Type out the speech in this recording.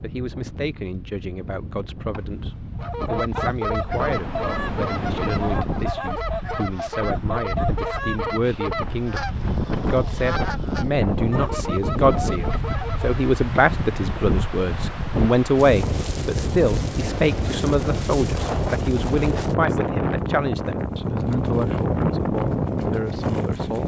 that he was mistaken in judging about God's providence. For when Samuel inquired of God whether he should anoint this youth, whom he so admired and esteemed worthy of the kingdom, God said, "Men do not see as God seeth." So he was abashed at his brother's words, and went away. But still he spake to some of the soldiers that he was willing to fight with him and challenge them. So as an intellectual principle, there is some other soul?